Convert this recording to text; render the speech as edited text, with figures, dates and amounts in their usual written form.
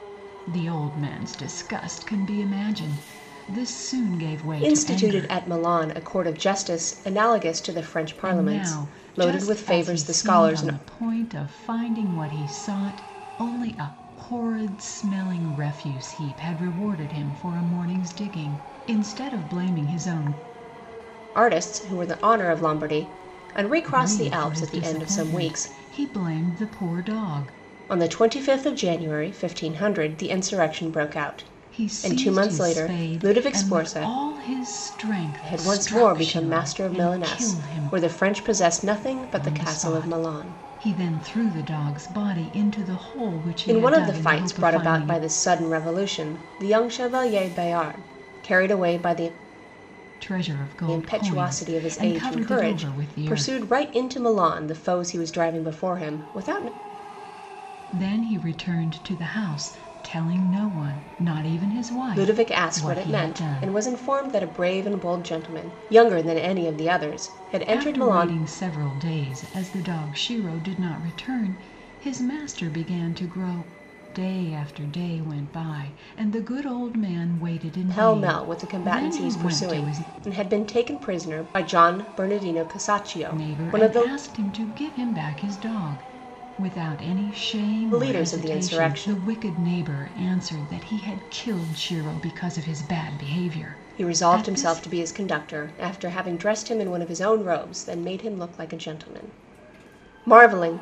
The old man's disgust can be imagined. This soon gave way to instituted anger. At Milan a court of justice analogous to the French parliaments, loaded with favors the scholars. On the point of finding what he sought, only a horrid-smelling refuse heap had rewarded him for a morning's digging. Instead of blaming his own artists, who were the honor of Lombardy, and recrossed the Alps at the end of some weeks, he blamed the poor dog. On the 25th of January, 1500, the insurrection broke out. And 2 months later, Ludovic Sforza had once more become master of Milaness, where the French possessed nothing but the castle of Milan. He then threw the dog's body into the hole which he had dug. In one of the fights brought about by this sudden revolution, the young Chevalier Bayard, carried away by the treasure of gold impetuosity of his age and courage, pursued right into Milan the foes he was driving before him, without. Then he returned to the house, telling no one, not even his wife. Ludovic asked what it meant, and was informed that a brave and bold gentleman, younger than any of the others, had entered Milan. After waiting several days, as the dog Shiro did not return, his master began to grow. Day after day went by, and the good old man waited in pell-mell with the combatants he was pursuing, and had been taken prisoner by John Bernardino Casaccio, one of the asked him to give him back his dog. Without any shame or leaders of the insurrection, the wicked neighbor answered that he had killed Shiro because of his bad behavior. He resolved himself to be his conductor, after having dressed him in one of his own robes, then made him look like a gentleman. Marveling